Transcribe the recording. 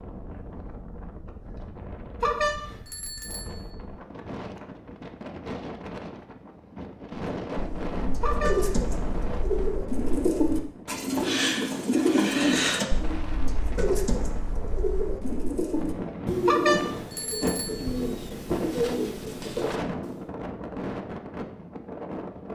(no speech)